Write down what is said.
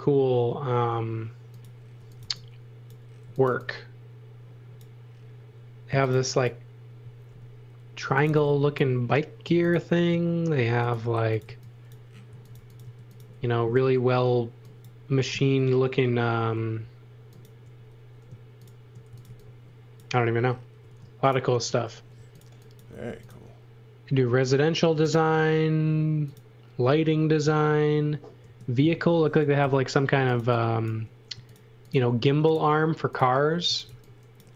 cool work. They have this like triangle looking bike gear thing. They have like, you know, really well machine looking I don't even know. A lot of cool stuff. Very cool. You can do residential design, lighting design, vehicle. Look like they have like some kind of you know, gimbal arm for cars.